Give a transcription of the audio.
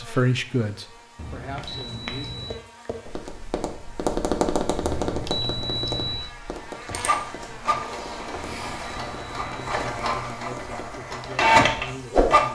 to furnish goods. Perhaps indeed.